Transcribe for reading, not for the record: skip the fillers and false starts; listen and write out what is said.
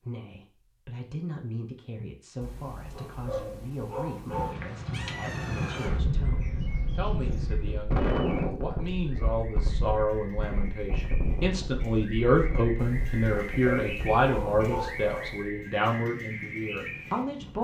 Nay, but I did not mean to carry it so far as to cause you real grief, my dearest, he said in a changed tone. Tell me, said the young man, what means all this sorrow and lamentation? Instantly the earth opened, and there appeared a flight of marble steps leading downward into the earth. College boy.